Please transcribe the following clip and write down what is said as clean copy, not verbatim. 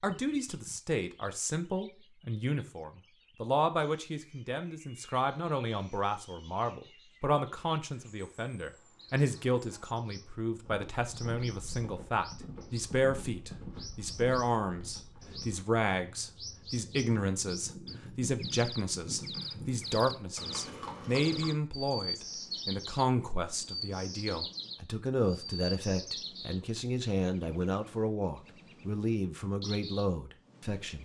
Our duties to the state are simple and uniform. The law by which he is condemned is inscribed not only on brass or marble, but on the conscience of the offender, and his guilt is calmly proved by the testimony of a single fact. These bare feet, these bare arms, these rags, these ignorances, these abjectnesses, these darknesses, may be employed in the conquest of the ideal. I took an oath to that effect, and kissing his hand, I went out for a walk, relieved from a great load, affection.